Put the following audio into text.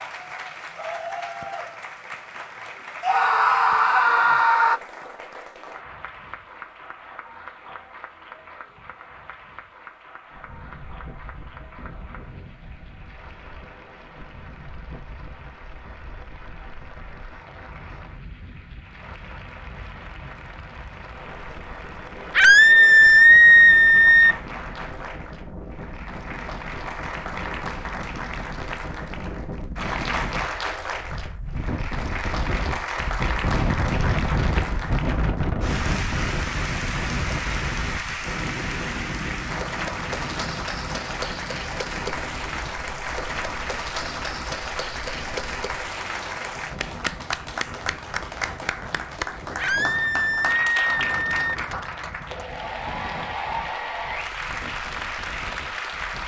(no speech)